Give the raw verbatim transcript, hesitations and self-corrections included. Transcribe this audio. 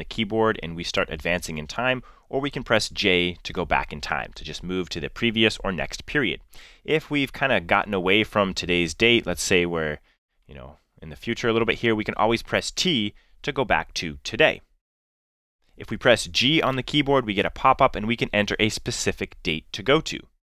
the keyboard and we start advancing in time, or we can press J to go back in time, to just move to the previous or next period. If we've kind of gotten away from today's date, let's say we're, you know, in the future a little bit here, we can always press T to go back to today. If we press G on the keyboard, we get a pop-up and we can enter a specific date to go to.